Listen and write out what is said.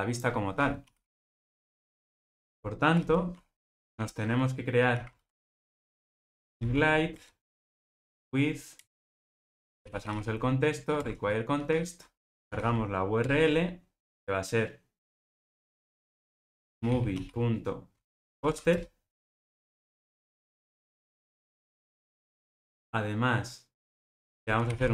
la vista como tal. Por tanto, nos tenemos que crear un glide with, pasamos el contexto, require context, cargamos la URL, que va a ser movie.poster. Además, le vamos a hacer